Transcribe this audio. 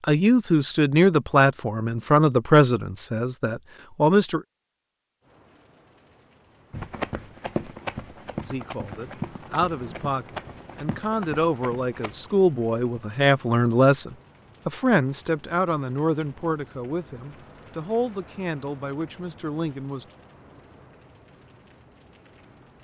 A youth who stood near the platform in front of the president says that while Mr. as he called it, out of his pocket and conned it over like a schoolboy with a half-learned lesson, a friend stepped out on the northern portico with him to hold the candle by which Mr. Lincoln was